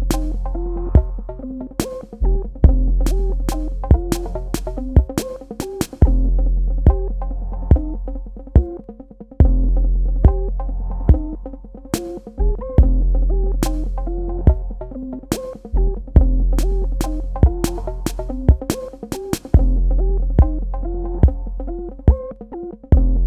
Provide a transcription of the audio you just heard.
(no speech)